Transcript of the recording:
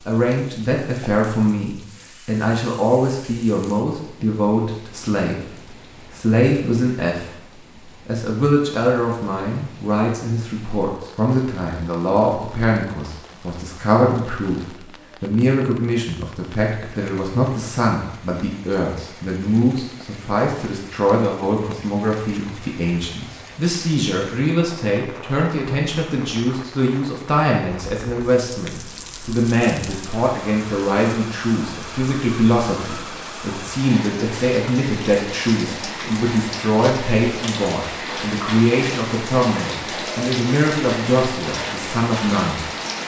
arrange that affair for me, and I shall always be your most devoted slave with an F, as a village elder of mine writes in his reports. From the time the law of Copernicus was discovered and proved, the mere recognition of the fact that it was not the sun but the earth that moves sufficed to destroy the whole cosmography of the ancients. This seizure of real estate turned the attention of the Jews to the use of diamonds as an investment, to the men who fought against the rising truths of physical philosophy. It seemed that if they admitted that truth, it would destroy faith in God and the creation of the firmament, and in the miracle of Joshua, the son of Nun.